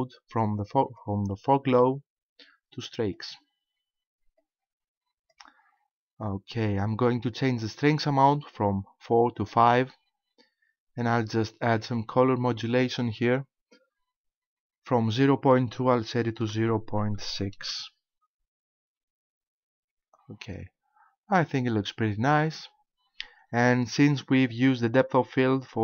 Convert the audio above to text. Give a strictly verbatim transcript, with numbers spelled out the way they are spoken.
from the fog, from the fog glow to streaks. Okay, I'm going to change the strength amount from four to five, and I'll just add some color modulation here. From zero point two I'll set it to zero point six. Okay, I think it looks pretty nice. And since we've used the depth of field for